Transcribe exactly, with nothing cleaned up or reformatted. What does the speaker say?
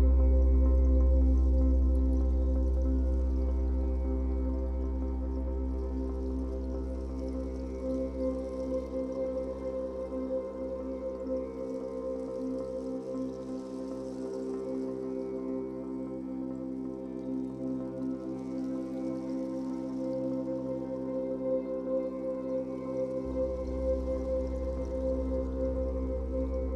(no speech)